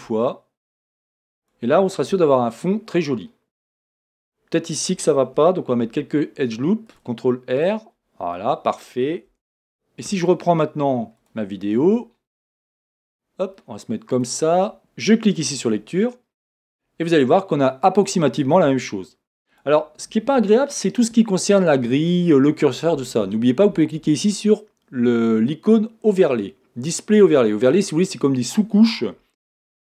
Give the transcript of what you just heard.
fois. Et là, on sera sûr d'avoir un fond très joli. Peut-être ici que ça va pas, donc on va mettre quelques edge loops, CTRL R. Voilà, parfait. Et si je reprends maintenant ma vidéo, hop, on va se mettre comme ça. Je clique ici sur lecture. Et vous allez voir qu'on a approximativement la même chose. Alors, ce qui n'est pas agréable, c'est tout ce qui concerne la grille, le curseur, tout ça. N'oubliez pas, vous pouvez cliquer ici sur l'icône overlay. Display overlay. Overlay, si vous voulez, c'est comme des sous-couches